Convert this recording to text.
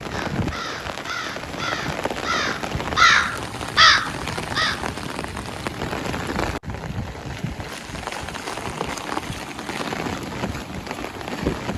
(no speech)